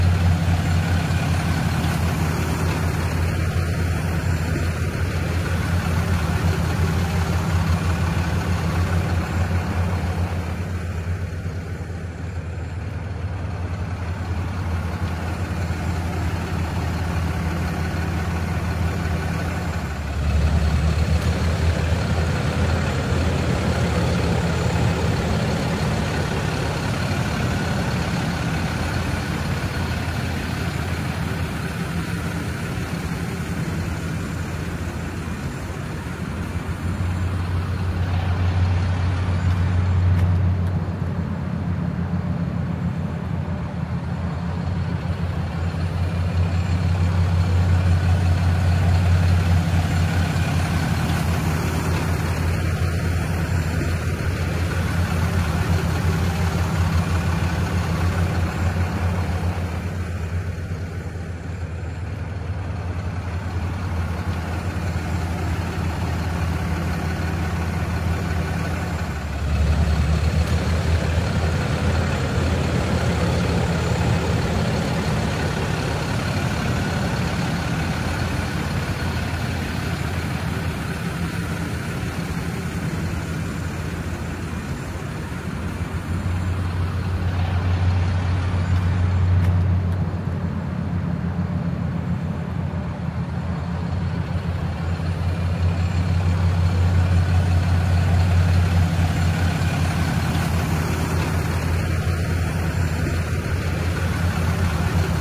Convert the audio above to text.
(no speech)